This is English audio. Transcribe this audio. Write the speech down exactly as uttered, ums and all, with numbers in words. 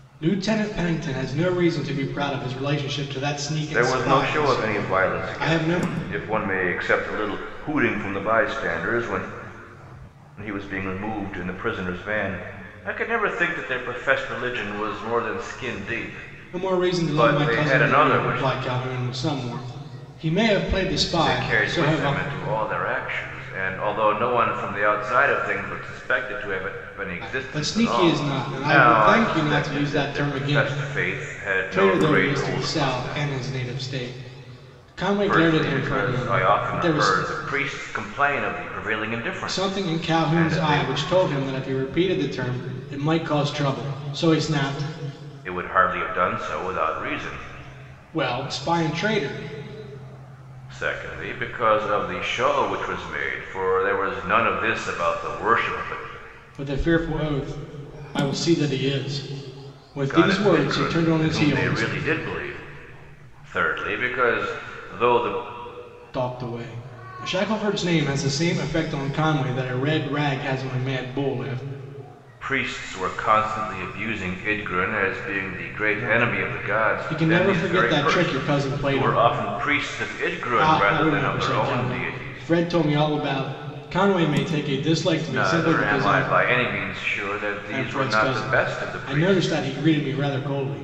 Lieutenant Pennington has no reason to be proud of his relationship to that sneaking There was no show of any violence. I have no... If one may accept a little hooting from the bystanders when, when he was being removed in the prisoner's van. I could never think that their professed religion was more than skin deep. No more reason to love my cousin had another which... replied Calhoun with some warmth. He may have played the spy, they carried so with them I... into all their actions, and although no one from the outside of things would suspect it to have any existence But sneaky is not, and I would thank you not to use that term again. Faith had no great hold to the South and his native state. Conway glared at him for a moment. I often there heard was the priests complain of the prevailing indifference. Something in Calhoun's eye which told him that if he repeated the term, it might cause trouble. So he snapped. It would hardly have done so without reason. Well, spy and traitor. Secondly, because of the show which was made, for there was none of this about the worship of it. With a fearful oath, I will see that he is. With God these words, he turned on his heel. They really did believe. Thirdly, because though the... Talked away. Shackelford's name has the same effect on Conway that a red rag has on a mad bull if... Priests were constantly abusing Idgren as being the great enemy of the gods. You can never forget that trick your cousin played on. Were often priests of Idgren ah, rather than of their own deities. Fred told me all about it. Conway may take a dislike to me simply because I... am I by any means sure that these were not the best of the priests. I noticed that he greeted me rather coldly.